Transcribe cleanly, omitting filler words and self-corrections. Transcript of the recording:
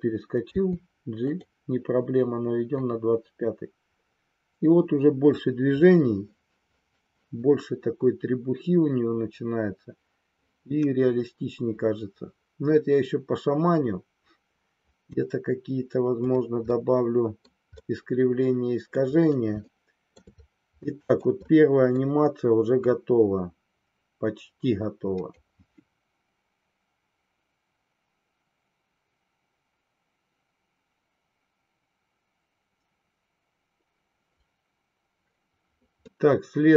перескочил. G, не проблема, но идем на 25. И вот уже больше движений, больше такой требухи у нее начинается. И реалистичнее кажется. Но это я еще пошаманю. Где-то какие-то, возможно, добавлю искривления, искажения. Итак, вот первая анимация уже готова. Почти готова. Так, следующее.